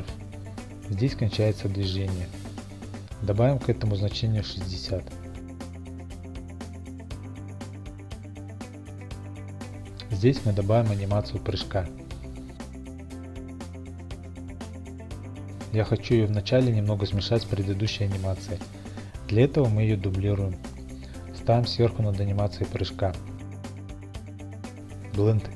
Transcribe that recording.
Здесь кончается движение. Добавим к этому значение 60. Здесь мы добавим анимацию прыжка. Я хочу ее вначале немного смешать с предыдущей анимацией. Для этого мы ее дублируем. Ставим сверху над анимацией прыжка. Blend